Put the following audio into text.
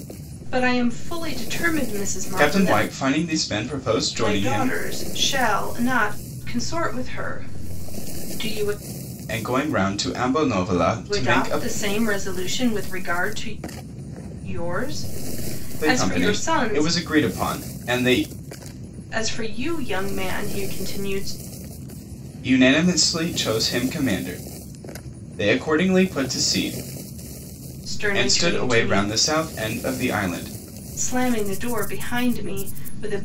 But I am fully determined, Mrs. Markham. Captain White, finding these men, proposed joining him. My daughters shall not consort with her. Do you... And going round to Ambo Novella to make the same resolution with regard to yours? As for your sons... It was agreed upon, and they... As for you, young man, he continued... Unanimously chose him commander. They accordingly put to sea, and stood away round the south end of the island, slamming the door behind me with a